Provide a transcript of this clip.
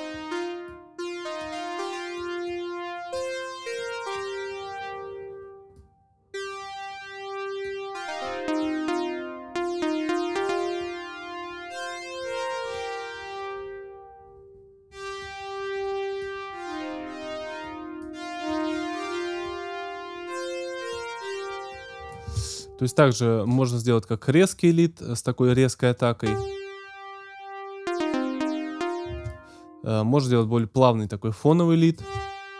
То есть также можно сделать как резкий лид с такой резкой атакой. Можно сделать более плавный такой фоновый лид.